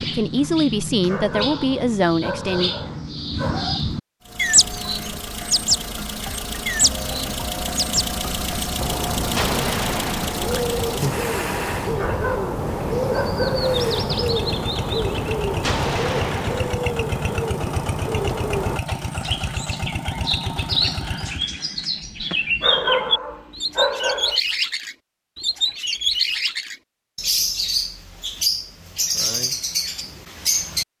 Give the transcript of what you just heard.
it can easily be seen that there will be a zone extending.